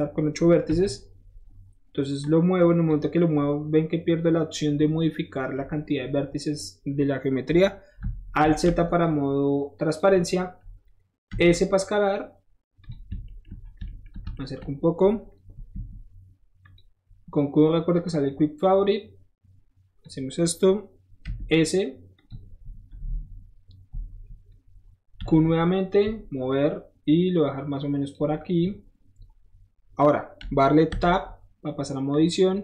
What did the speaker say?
con 8 vértices. Entonces lo muevo, en el momento que lo muevo ven que pierdo la opción de modificar la cantidad de vértices de la geometría. Alt Z para modo transparencia, S para escalar, me acerco un poco, con Q recuerdo que sale Quick Favorite, hacemos esto, S, Q nuevamente, mover y lo voy a dejar más o menos por aquí. Ahora, voy a darle Tab para pasar a modo edición